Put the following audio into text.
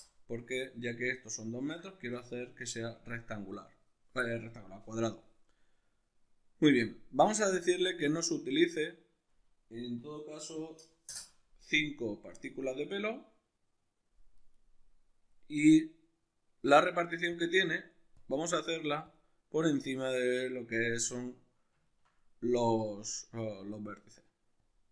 porque ya que estos son 2 metros, quiero hacer que sea cuadrado. Muy bien, vamos a decirle que no se utilice, en todo caso, 5 partículas de pelo, y la repartición que tiene vamos a hacerla por encima de lo que son los vértices.